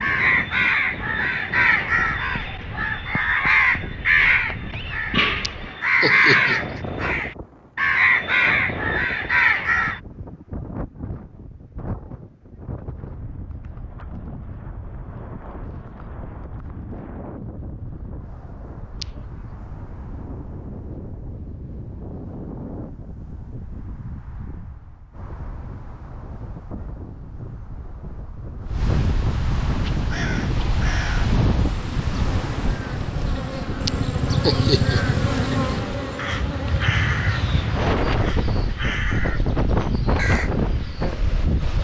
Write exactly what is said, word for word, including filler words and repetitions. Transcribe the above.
(no speech)